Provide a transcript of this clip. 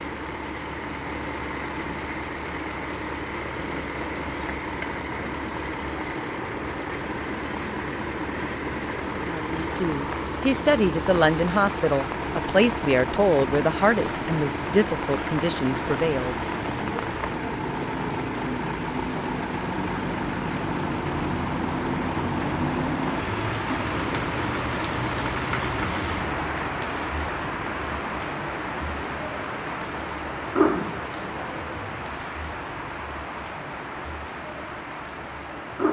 He studied at the London Hospital, a place we are told where the hardest and most difficult conditions prevailed.